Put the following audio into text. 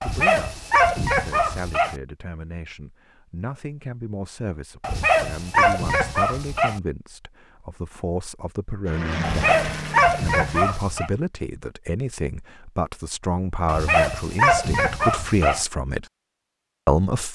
to bring up, says salutary determination. Nothing can be more serviceable than to be once thoroughly convinced of the force of the Pyrrhonian power, and of the impossibility that anything but the strong power of natural instinct could free us from it. Realm of